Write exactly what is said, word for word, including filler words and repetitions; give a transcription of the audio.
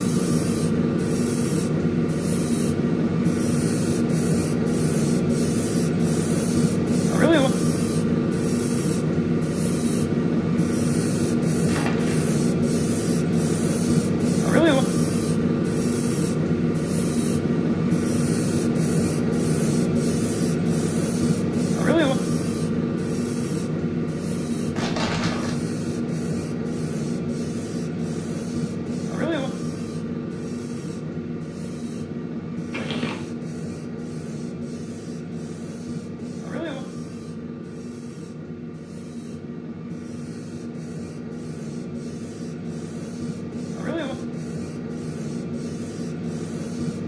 (no speech)